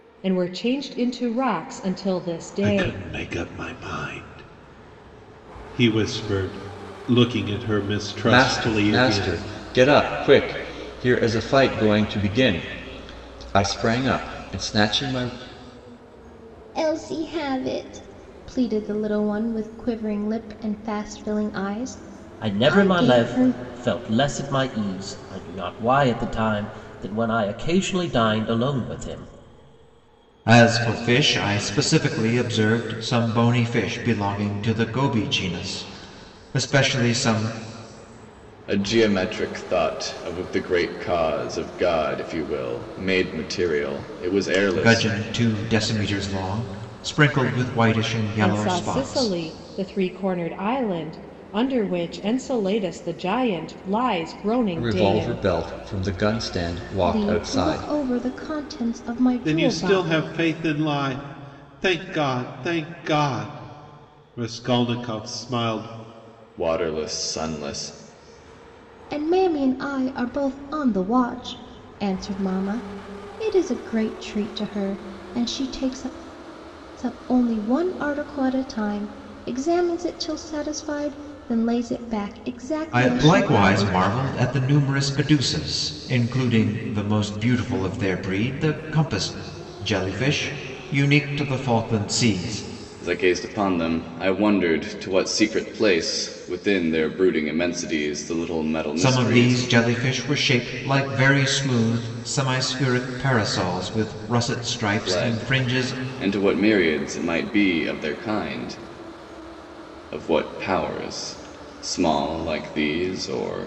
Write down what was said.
and were changed into rocks until this day. I couldn't make up my mind, he whispered, looking at her mistrustfully. Master, get up, quick. Here is a fight going to begin. I sprang up, and snatching my... Elsie, have it, pleaded the little one with quivering lip and fast-filling eyes. I never in my life felt less at my ease, I knew not why at the time, than when I occasionally dined alone with him. As for fish, I specifically observed some bony fish belonging to the goby genus, especially some... A geometric thought of the great cause of God, if you will, made material. It was airless. Gudgeon 2 decimeters long, sprinkled with whitish and yellow spots. And saw Sicily, the three-cornered island, under which Enceladus the giant lies groaning day. A revolver belt from the gun stand walked outside. Look over the contents of my Then you still have faith in life. Thank God, thank God. Raskolnikov smiled. Waterless, sunless. And Mammy and I are both on the watch, answered Mama. It is a great treat to her, and she takes up only one article at a time, examines it till satisfied, then lays it back exactly as she likewise marveled at the numerous medusas, including the most beautiful of their breed, the compass jellyfish, unique to the Falkland Seas. As I gazed upon them, I wondered to what secret place within their brooding immensities the little metal mysteries. Some of these jellyfish were shaped like very smooth, semi-spheric parasols with russet stripes and fringes, and to what myriads it might be of their kind. Of what powers, small like these, or